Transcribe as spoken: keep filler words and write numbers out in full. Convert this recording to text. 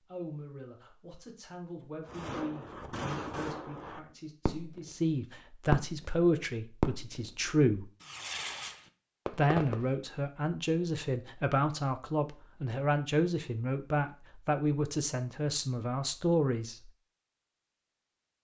Oh, Marilla, what a tangled web we weave when first we practice to deceive. That is poetry, but it is true. Diana wrote her Aunt Josephine about our club, and her Aunt Josephine wrote back that we were to send her some of our stories.